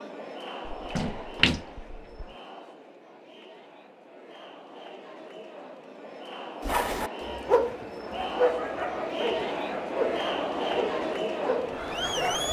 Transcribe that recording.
(no speech)